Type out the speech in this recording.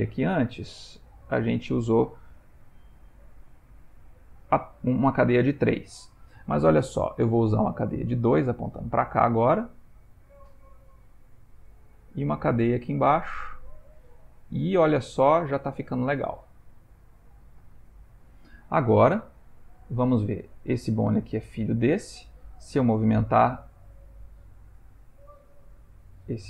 Aqui antes, a gente usou uma cadeia de 3. Mas olha só, eu vou usar uma cadeia de 2 apontando para cá agora. E uma cadeia aqui embaixo. E olha só, já está ficando legal. Agora, vamos ver. Esse bone aqui é filho desse. Se eu movimentar esse